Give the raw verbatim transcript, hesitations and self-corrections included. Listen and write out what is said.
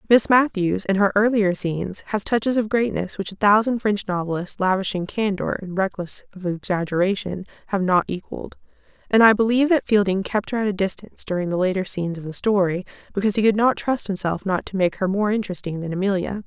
Miss Matthews, in her earlier scenes, has touches of greatness which a thousand French novelists lavishing candor and reckless of exaggeration have not equaled. And I believe that Fielding kept her at a distance during the later scenes of the story because he could not trust himself not to make her more interesting than Amelia.